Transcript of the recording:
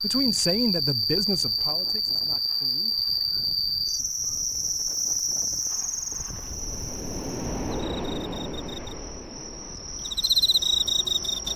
Between saying that the business of politics is not clean,